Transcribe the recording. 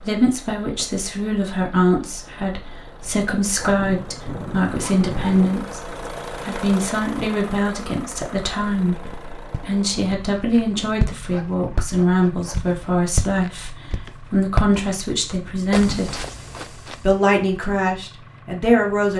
limits by which this rule of her aunt's had circumscribed Margaret's independence had been silently rebelled against at the time, and she had doubly enjoyed the free walks and rambles of her forest life from the contrast which they presented. The lightning crashed, and there arose a